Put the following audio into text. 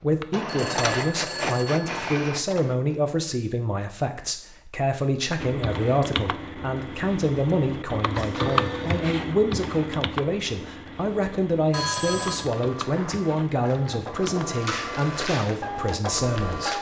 With equal tardiness, I went through the ceremony of receiving my effects, carefully checking every article, and counting the money coin by coin. By a whimsical calculation, I reckoned that I had still to swallow 21 gallons of prison tea and 12 prison sermons.